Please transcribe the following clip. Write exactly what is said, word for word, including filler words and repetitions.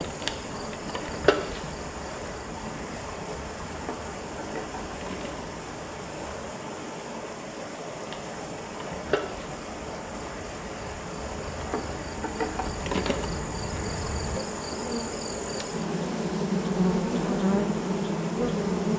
(no speech)